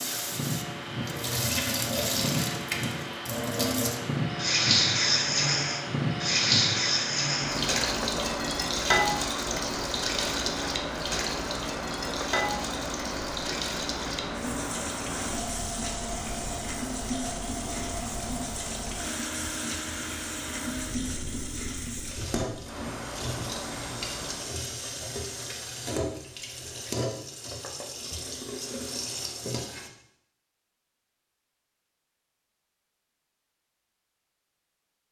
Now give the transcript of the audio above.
(no speech)